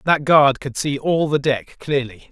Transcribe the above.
That guard could see all the deck clearly.